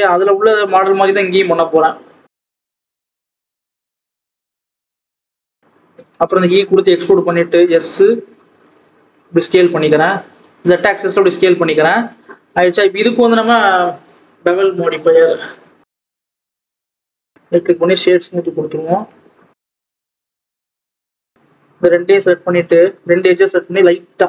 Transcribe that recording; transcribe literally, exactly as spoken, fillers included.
அதில் உள்ள மாடல் மாதிரி தான் இங்கேயும் பண்ண போகிறேன். அப்புறம் இந்த இ கொடுத்து எக்ஸ்ட்ரூட் பண்ணிவிட்டு எஸ்ஸு இப்படி ஸ்கேல் பண்ணிக்கிறேன். ஜெட் ஆக்சஸில் இப்படி ஸ்கேல் பண்ணிக்கிறேன். ஆயிடுச்சா? இப்போ இதுக்கு வந்து நம்ம பெவல் மோடிஃபையர் கிளிக் பண்ணி ஷேட் ஸ்மூத் கொடுத்துருவோம். இந்த ரெண்டையும் செட் பண்ணிவிட்டு ரெண்டு எட்ஜை செட் பண்ணி லைட்டாக